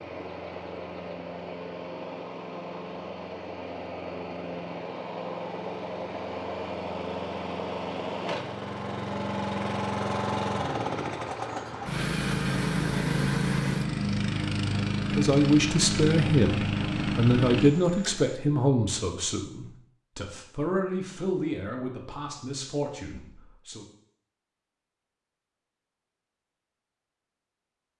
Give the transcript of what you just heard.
As I wished to spare him, and that I did not expect him home so soon, to thoroughly fill the air with the past misfortune, so